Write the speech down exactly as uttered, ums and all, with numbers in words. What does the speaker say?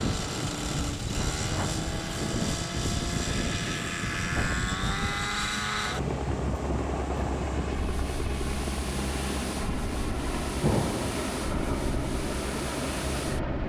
(no speech)